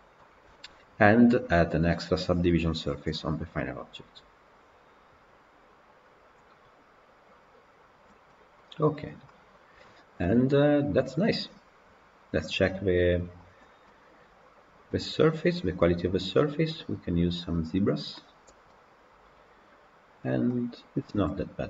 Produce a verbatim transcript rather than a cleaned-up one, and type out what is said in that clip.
and add an extra subdivision surface on the final object. Okay, and uh, that's nice. Let's check the the surface, the quality of the surface. We can use some zebras, and it's not that bad.